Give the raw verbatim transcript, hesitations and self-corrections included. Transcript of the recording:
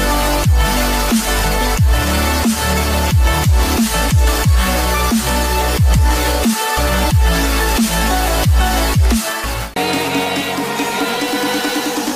(no speech)